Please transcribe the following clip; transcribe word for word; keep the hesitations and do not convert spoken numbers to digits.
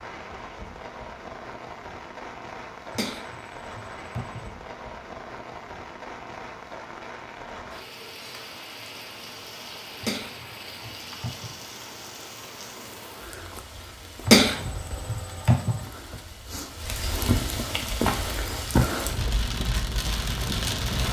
(no speech)